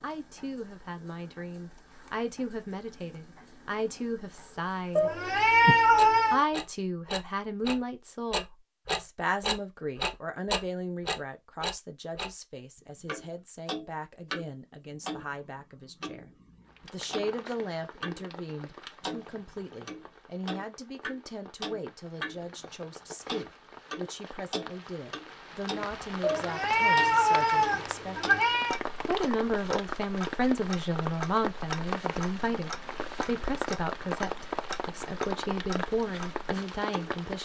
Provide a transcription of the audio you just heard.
I too have had my dream. I too have meditated. I too have sighed. I too have had a moonlight soul. A spasm of grief or unavailing regret crossed the judge's face as his head sank back again against the high back of his chair. The shade of the lamp intervened too completely, and he had to be content to wait till the judge chose to speak, which he presently did, though not in the exact tones the sergeant expected. Quite a number of old family friends of the Gillenormand family had been invited. They pressed about Cosette, of which he had been born in a dying condition.